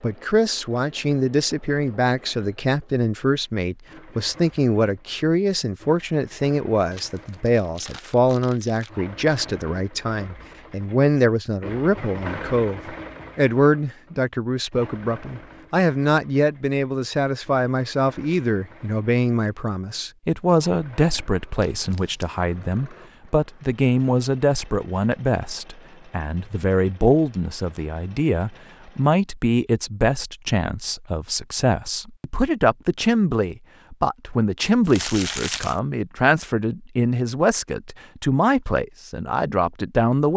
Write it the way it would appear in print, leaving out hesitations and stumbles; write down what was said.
But Chris, watching the disappearing backs of the captain and first mate, was thinking what a curious and fortunate thing it was that the bales had fallen on Zachary just at the right time, and when there was not a ripple on the cove. "Edward," Dr. Bruce spoke abruptly, "I have not yet been able to satisfy myself either in obeying my promise." It was a desperate place in which to hide them, but the game was a desperate one at best, and the very boldness of the idea might be its best chance of success. "Put it up the chimbley, but when the chimbley sweepers come, it transferred it in his waistcoat to my place, and I dropped it down the